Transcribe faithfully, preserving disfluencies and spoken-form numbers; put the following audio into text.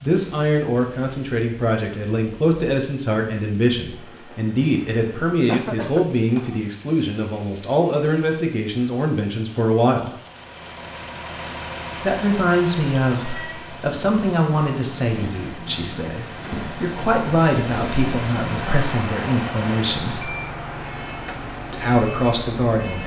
This iron ore concentrating project had lain close to Edison's heart and ambition. Indeed, it had permeated his whole being to the exclusion of almost all other investigations or inventions for a while. "That reminds me of, of something I wanted to say to you," she said. "You're quite right about people not repressing their inclinations." Out across the garden,